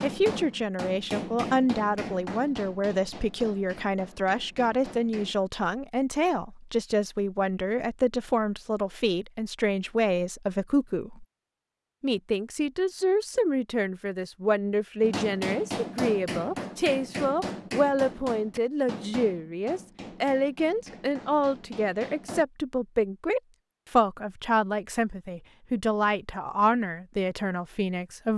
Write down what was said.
A future generation will undoubtedly wonder where this peculiar kind of thrush got its unusual tongue and tail, just as we wonder at the deformed little feet and strange ways of a cuckoo. Methinks he deserves some return for this wonderfully generous, agreeable, tasteful, well-appointed, luxurious, elegant, and altogether acceptable banquet. Folk of childlike sympathy who delight to honor the eternal phoenix of